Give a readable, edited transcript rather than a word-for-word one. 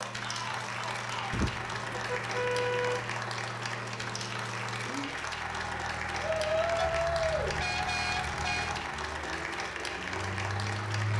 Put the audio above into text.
(no speech)